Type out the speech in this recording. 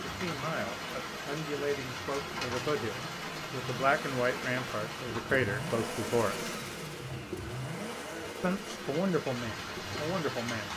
15 miles of undulating slopes of the foothills, with the black and white ramparts of the crater close before us. A wonderful man. A wonderful man.